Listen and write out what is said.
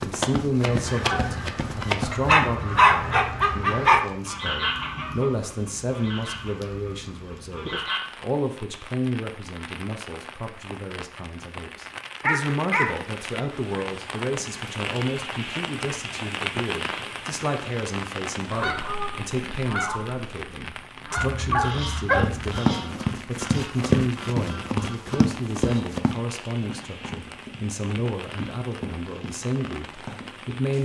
A single male subject having a strong bodily form and well-formed skull, no less than 7 muscular variations were observed, all of which plainly represented muscles proper to the various kinds of apes. It is remarkable that throughout the world, the races which are almost completely destitute of a beard dislike hairs on the face and body, and take pains to eradicate them. The structure is arrested in its development, but still continues growing until it closely resembles a corresponding structure in some lower and adult member of the same group. It may